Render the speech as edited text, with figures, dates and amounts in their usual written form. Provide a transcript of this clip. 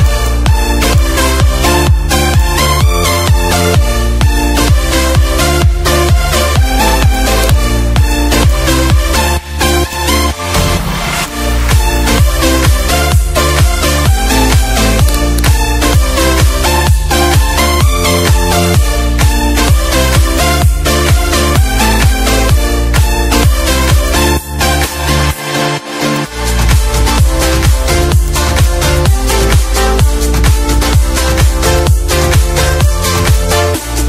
(no speech)